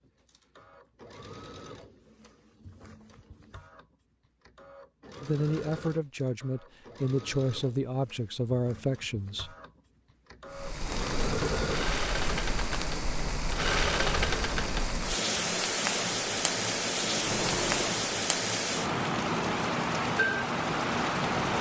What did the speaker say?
than any effort of judgment in the choice of the objects of our affections.